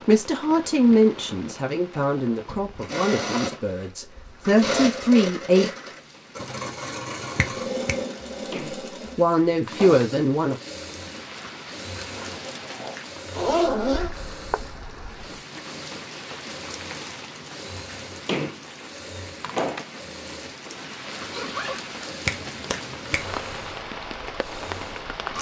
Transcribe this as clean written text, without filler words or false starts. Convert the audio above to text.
Mr. Harting mentions having found in the crop of one of these birds 33 eggs, while no fewer than one of